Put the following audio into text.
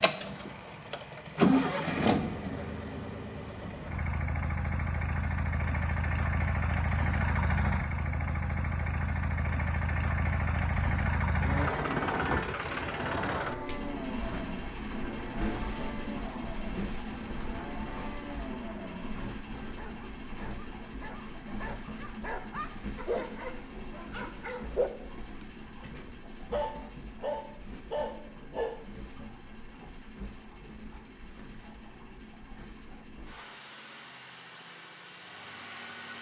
(no speech)